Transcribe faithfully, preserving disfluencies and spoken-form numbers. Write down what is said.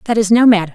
that is Nomad.